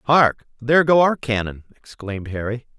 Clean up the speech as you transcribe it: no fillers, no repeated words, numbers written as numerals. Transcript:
"Hark! there go our cannon!" exclaimed Harry.